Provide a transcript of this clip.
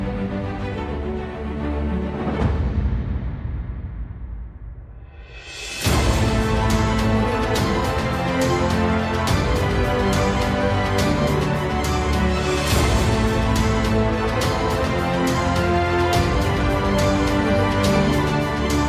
(no speech)